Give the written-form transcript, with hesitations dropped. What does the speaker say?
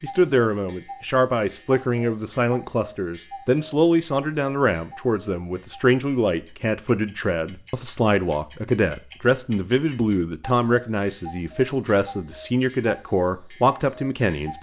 He stood there a moment, sharp eyes flickering over the silent clusters, then slowly sauntered down the ramp towards them with a strangely light, cat-footed tread. Off the slidewalk, a cadet, dressed in the vivid blue that Tom recognized as the official dress of the Senior Cadet Corps, walked up to McKenny and